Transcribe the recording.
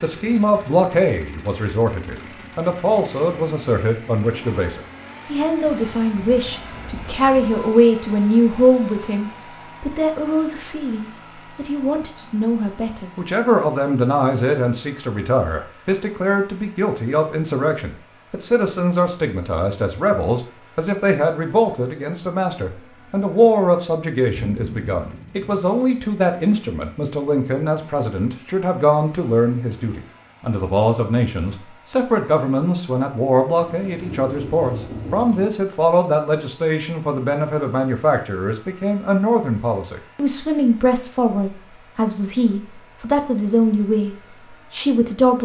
The scheme of blockade was resorted to, and a falsehood was asserted on which to base it. He had no defined wish to carry her away to a new home with him, but there arose a feeling that he wanted to know her better. Whichever of them denies it and seeks to retire is declared to be guilty of insurrection. Its citizens are stigmatized as rebels, as if they had revolted against a master, and a war of subjugation is begun. It was only to that instrument Mr. Lincoln, as president, should have gone to learn his duty. Under the laws of nations, separate governments, when at war, blockade each other's ports. From this it followed that legislation for the benefit of manufacturers became a northern policy. He was swimming breast forward, as was he, for that was his only way. She with a dog